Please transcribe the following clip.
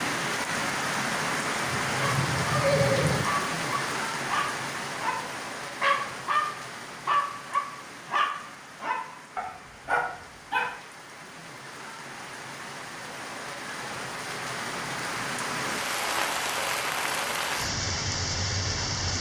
(no speech)